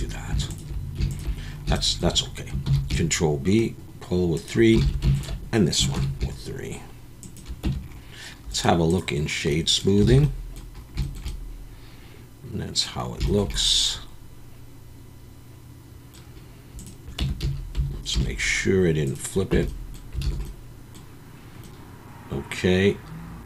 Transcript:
do that. That's okay. Control B, pull with 3, and this one with 3. Let's have a look in shade smoothing. And that's how it looks. Let's make sure I didn't flip it. Okay,